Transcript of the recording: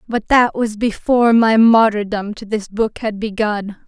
But that was before my martyrdom to this book had begun.